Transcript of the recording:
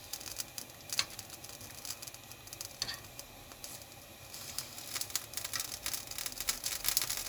(no speech)